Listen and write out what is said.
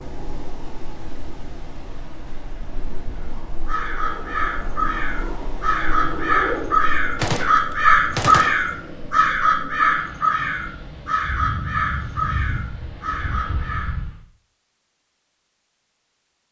(no speech)